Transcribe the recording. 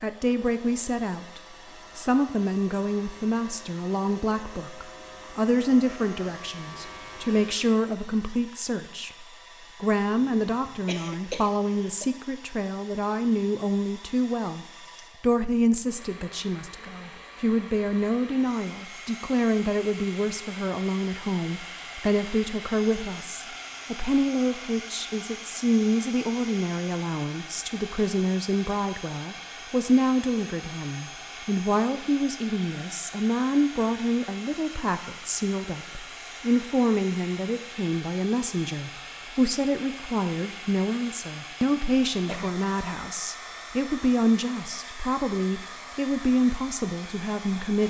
At daybreak we set out, some of the men going with the master along Black Brook, others in different directions, to make sure of a complete search. Graham and the doctor and I following the secret trail that I knew only too well. Dorothy insisted that she must go. She would bear no denial, declaring that it would be worse for her alone at home than if we took her with us. A penny loaf, which is, it seems, the ordinary allowance to the prisoners in Bridewell, was now delivered him, and while he was eating this, a man brought him a little packet sealed up, informing him that it came by a messenger, who said it required no answer. No patient for a madhouse. It would be unjust, probably it would be impossible to have him committed